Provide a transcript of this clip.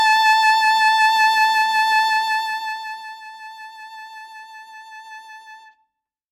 (no speech)